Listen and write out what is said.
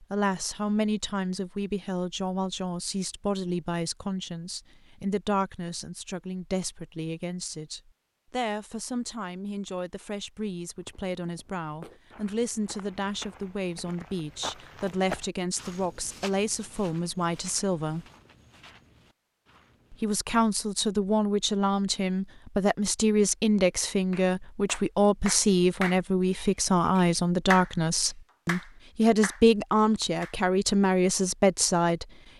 Alas, how many times have we beheld Jean Valjean seized bodily by his conscience, in the darkness, and struggling desperately against it. There, for some time, he enjoyed the fresh breeze which played on his brow, and listened to the dash of the waves on the beach, that left against the rocks a lace of foam as white as silver. He was counselled to the one which alarmed him by that mysterious index finger which we all perceive whenever we fix our eyes on the darkness. He had his big armchair carried to Marius's bedside.